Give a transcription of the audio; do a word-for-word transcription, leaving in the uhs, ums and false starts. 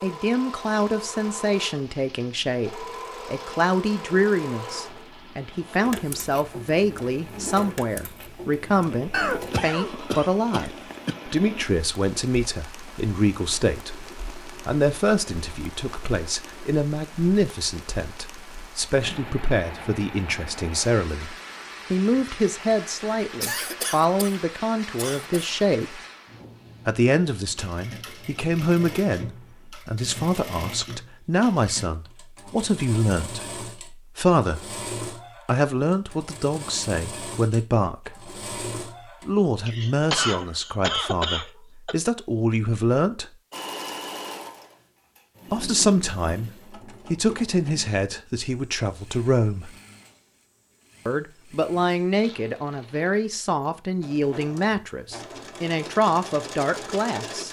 A dim cloud of sensation taking shape, a cloudy dreariness, and he found himself vaguely somewhere, recumbent, faint but alive. Demetrius went to meet her in regal state, and their first interview took place in a magnificent tent, specially prepared for the interesting ceremony. He moved his head slightly, following the contour of this shape. At the end of this time, he came home again, and his father asked, "Now, my son, what have you learnt?" "Father, I have learnt what the dogs say when they bark." "Lord, have mercy on us," cried the father. "Is that all you have learnt?" After some time, he took it in his head that he would travel to Rome. But lying naked on a very soft and yielding mattress, in a trough of dark glass.